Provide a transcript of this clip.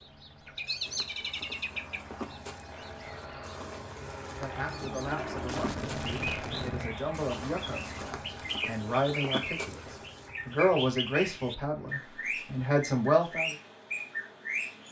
But after the lapse of a month or two, it is a jumble of yuccas and writhing articulates. The girl was a graceful paddler, and had some well founded